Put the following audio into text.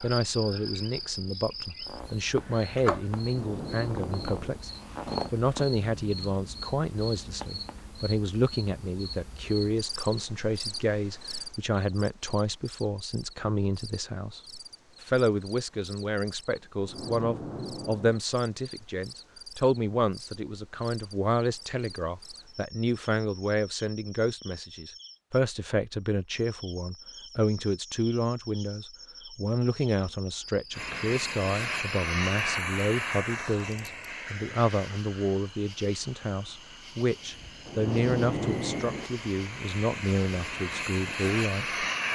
Then I saw that it was Nixon the butler, and shook my head in mingled anger and perplexity. For not only had he advanced quite noiselessly, but he was looking at me with that curious, concentrated gaze which I had met twice before since coming into this house. A fellow with whiskers and wearing spectacles, one of them scientific gents, told me once that it was a kind of wireless telegraph, that newfangled way of sending ghost messages. First effect had been a cheerful one, owing to its 2 large windows, one looking out on a stretch of clear sky above a mass of low huddled buildings, and the other on the wall of the adjacent house, which, though near enough to obstruct the view, was not near enough to exclude all light.